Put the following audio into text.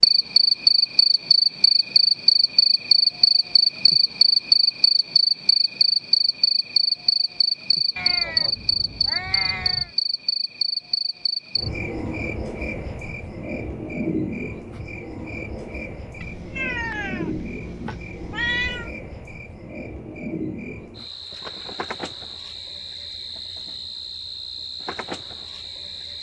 (no speech)